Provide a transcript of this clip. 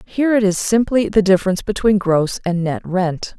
Here it is simply the difference between gross and net rent.